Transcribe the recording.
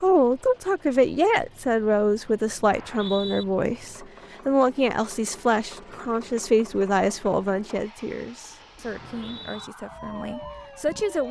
Oh, don't talk of it yet, said Rose with a slight tremble in her voice, and looking at Elsie's flushed, conscious face with eyes full of unshed tears. Sir King, Archie said firmly, such is it